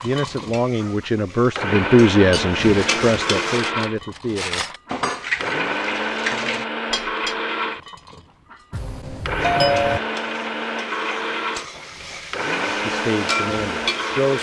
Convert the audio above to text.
The innocent longing which in a burst of enthusiasm she had expressed that first night at the theater. The stage demanded.